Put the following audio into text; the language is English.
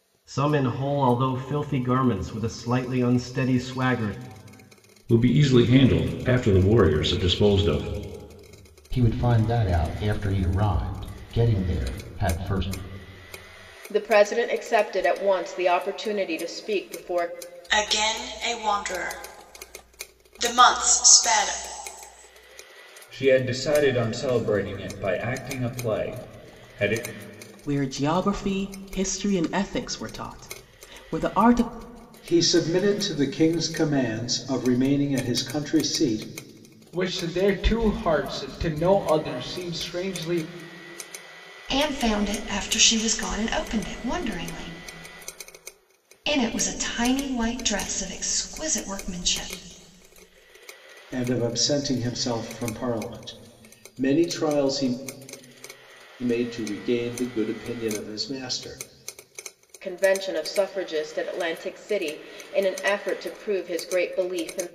Some in whole although filthy garments with a slightly unsteady swagger. Will be easily handled after the warriors are disposed of. He would find that out after he arrived. Getting there had first. The president accepted at once the opportunity to speak before. Again a wanderer. The months sped. She had decided on celebrating it by acting a play. Had it? Where geography, history, and ethics were taught. Where the art of... He submitted to the king's commands of remaining at his country seat, which to their two hearts and to no other seemed strangely... Anne found it after she was gone and opened it wonderingly. In it was a tiny white dress of exquisite workmanship. And of absenting himself from Parliament. Many trials he made to regain the good opinion of his master. Convention of suffragists at Atlantic City in an effort to prove his great belief in